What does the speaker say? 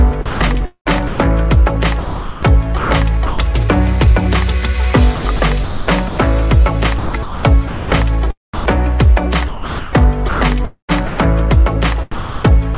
(no speech)